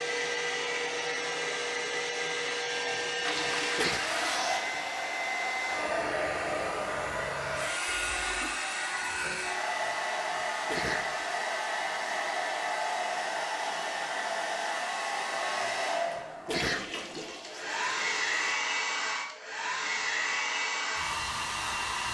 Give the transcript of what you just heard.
(no speech)